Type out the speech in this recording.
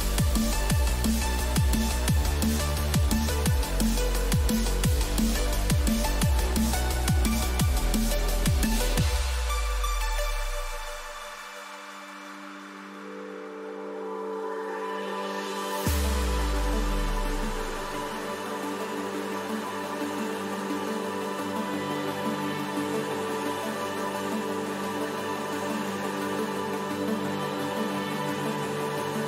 (no speech)